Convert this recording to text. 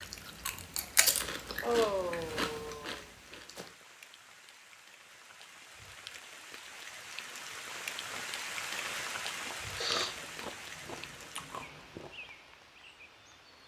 Oh.